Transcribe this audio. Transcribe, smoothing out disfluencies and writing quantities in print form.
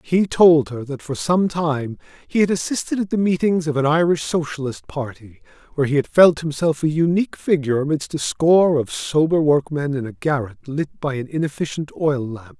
He told her that for some time he had assisted at the meetings of an Irish Socialist party, where he had felt himself a unique figure amidst a score of sober workmen in a garret lit by an inefficient oil lamp.